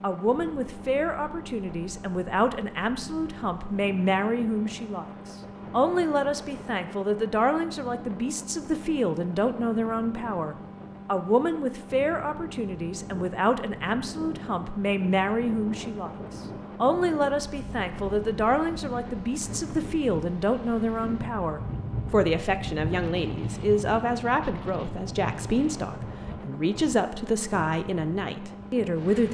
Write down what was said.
A woman with fair opportunities and without an absolute hump may marry whom she likes. Only let us be thankful that the darlings are like the beasts of the field and don't know their own power. A woman with fair opportunities and without an absolute hump may marry whom she likes. Only let us be thankful that the darlings are like the beasts of the field and don't know their own power. For the affection of young ladies is of as rapid growth as Jack's beanstalk, and reaches up to the sky in a night. Theater whither